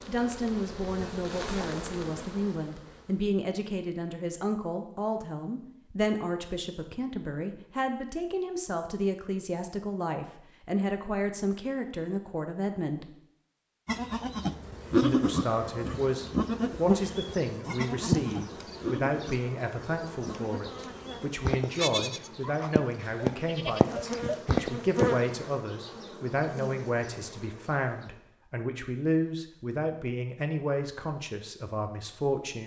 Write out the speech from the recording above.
Dunstan was born of noble parents in the west of England, and being educated under his uncle Aldhelm, then Archbishop of Canterbury, had betaken himself to the ecclesiastical life, and had acquired some character in the court of Edmund. That was started was, what is the thing we receive without being ever thankful for it, which we enjoy without knowing how we came by it, which we give away to others without knowing where 'tis to be found, and which we lose without being anyways conscious of our misfortune.